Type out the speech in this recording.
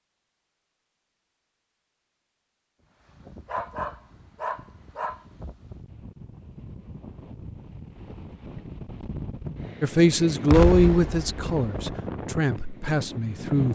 Your face is glowing with its colors. Tramp past me through